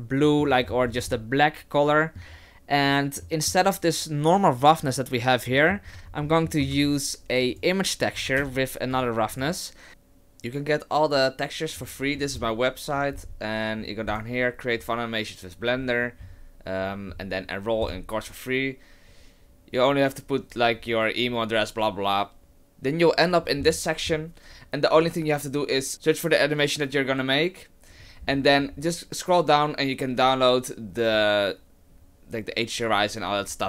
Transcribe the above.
blue, like, or just a black color. And instead of this normal roughness that we have here, I'm going to use a image texture with another roughness. You can get all the textures for free. This is my website, and you go down here, create fun animations with Blender, and then enroll in course for free. You only have to put like your email address, blah blah. Then you'll end up in this section, and the only thing you have to do is search for the animation that you're gonna make, and then just scroll down and you can download the HDRIs and all that stuff.